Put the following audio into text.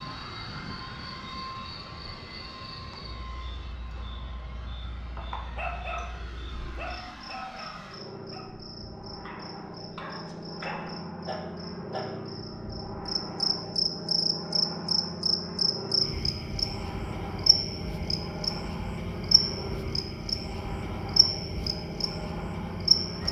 (no speech)